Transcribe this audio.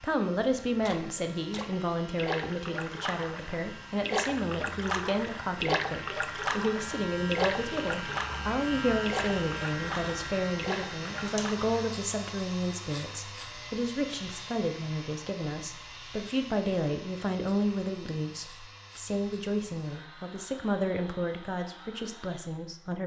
"Come, let us be men," said he, involuntarily imitating the chatter of the parrot, and at the same moment he was again a copy of Clip, for he was sitting in the middle of the table. "All you hear or say anything that is fair and beautiful is like the gold of the subterranean spirits. It is rich and splendid when it is given us, but viewed by daylight we find only withered leaves." Saying rejoicingly, while the sick mother implored God's richest blessings on her